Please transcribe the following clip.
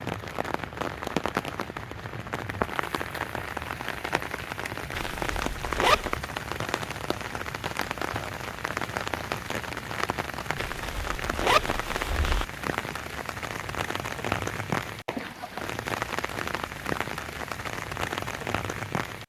(no speech)